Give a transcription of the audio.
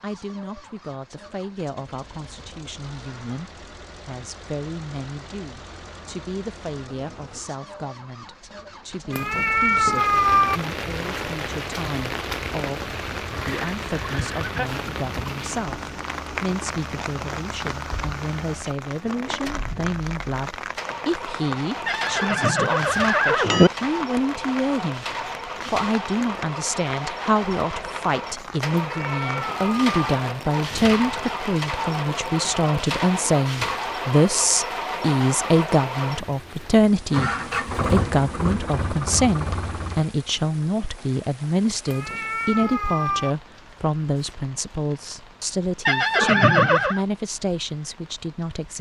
I do not regard the failure of our constitutional union, as very many do, to be the failure of self-government, to be conclusive in all future time of the unfitness of man to govern himself. Men speak of revolution, and when they say revolution, they mean blood. If he chooses to answer my question, I am willing to hear him, for I do not understand how we ought to fight in the Union. Only be done by returning to the point from which we started and saying, this is a government of fraternity, a government of consent, and it shall not be administered in a departure from those principles. Hostility to you with manifestations which did not exist.